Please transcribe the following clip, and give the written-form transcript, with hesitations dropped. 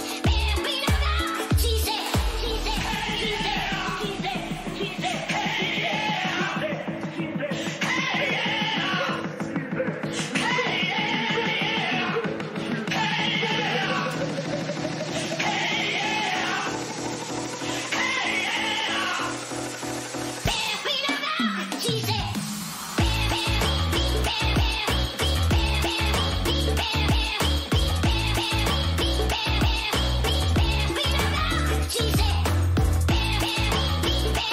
(no speech)